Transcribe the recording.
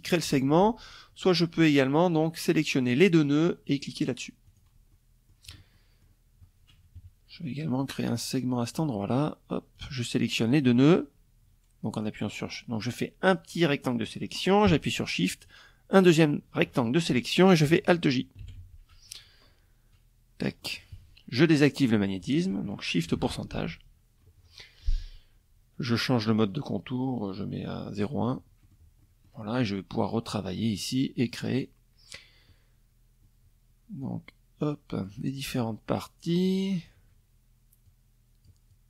créer le segment, soit je peux également donc sélectionner les deux nœuds et cliquer là-dessus. Je vais également créer un segment à cet endroit-là. Hop, je sélectionne les deux nœuds. Donc en appuyant sur, donc je fais un petit rectangle de sélection, j'appuie sur Shift, un deuxième rectangle de sélection et je fais Alt J. Tac. Je désactive le magnétisme, donc Shift pourcentage. Je change le mode de contour, je mets à 0,1. Voilà, et je vais pouvoir retravailler ici et créer. Donc, hop, les différentes parties.